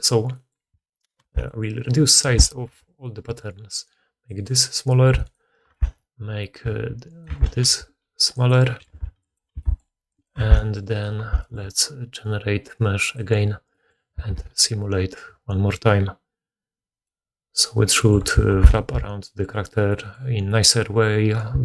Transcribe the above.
So we'll reduce size of all the patterns. Make this smaller, make this smaller, and then let's generate mesh again and simulate one more time. So it should wrap around the character in a nicer way.